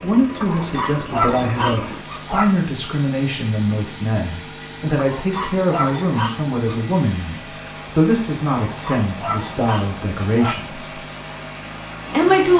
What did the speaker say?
One or two have suggested that I have a finer discrimination than most men, and that I take care of my room somewhat as a woman might, though this does not extend to the style of decorations.